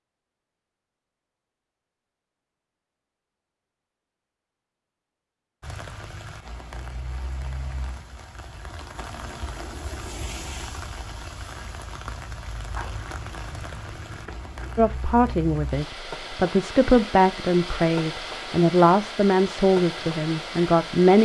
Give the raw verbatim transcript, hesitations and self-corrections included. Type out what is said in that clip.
Of parting with it, but the skipper begged and prayed, and at last the man sold it to him and got many